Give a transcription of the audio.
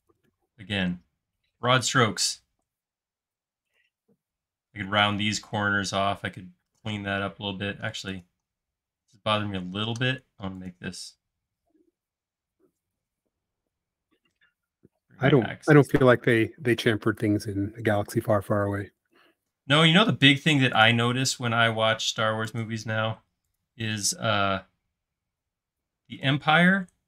Again, broad strokes. I could round these corners off. I could clean that up a little bit. Actually, this is bothering me a little bit. I want to make this. I don't feel like they chamfered things in a galaxy far, far away. No, you know the big thing that I notice when I watch Star Wars movies now is the Empire